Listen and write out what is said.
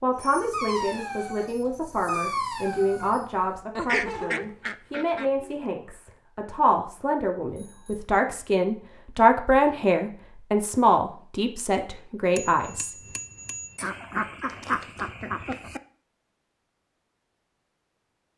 While Thomas Lincoln was living with a farmer and doing odd jobs of carpentering, he met Nancy Hanks, a tall, slender woman with dark skin, dark brown hair, and small, deep-set gray eyes.